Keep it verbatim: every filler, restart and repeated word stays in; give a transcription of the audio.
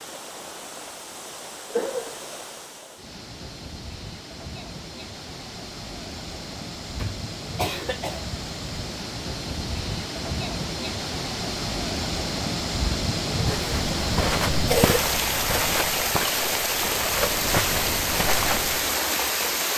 (no speech)